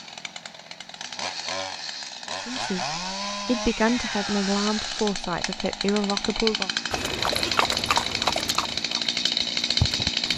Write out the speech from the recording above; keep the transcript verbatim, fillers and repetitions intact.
He'd begun to have an alarmed foresight of her irrevocable loss.